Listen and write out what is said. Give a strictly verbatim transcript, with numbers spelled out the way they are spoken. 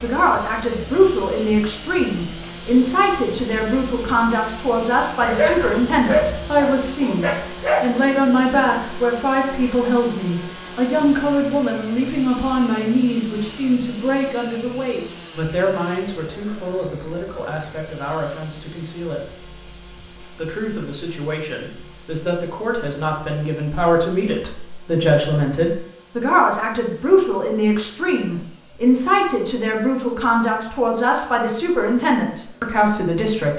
The guards acted brutal in the extreme, incited to their brutal conduct towards us by the superintendent. I was seized and laid on my back where five people held me, a young colored woman leaping upon my knees which seemed to break under the weight. But their minds were too full of the political aspect of our offense to conceal it. The truth of the situation is that the court has not been given power to meet it, the judge lamented. The guards acted brutal in the extreme, incited to their brutal conduct towards us by the superintendent. Workhouse to the district